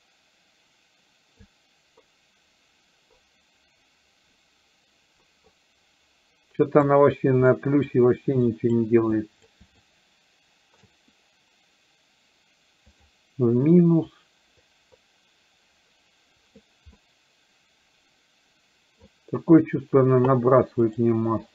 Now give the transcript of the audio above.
Что-то она вообще на плюсе вообще ничего не делает. В минус. Такое чувство, она набрасывает мне массу.